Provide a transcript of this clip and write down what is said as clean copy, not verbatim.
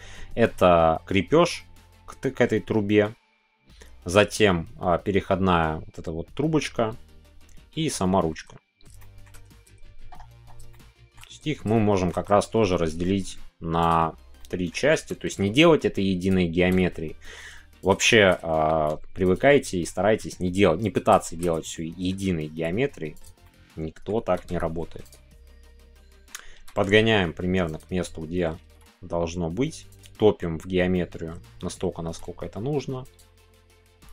Это крепеж к этой трубе, затем переходная вот эта вот трубочка и сама ручка. Их мы можем как раз тоже разделить на 3 части, то есть не делать это единой геометрией. Вообще привыкайте и старайтесь не пытаться делать все единой геометрией. Никто так не работает. Подгоняем примерно к месту, где должно быть. Топим в геометрию настолько, насколько это нужно.